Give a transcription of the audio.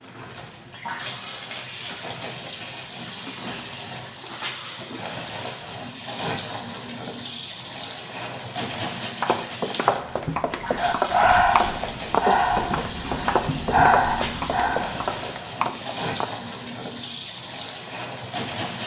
(no speech)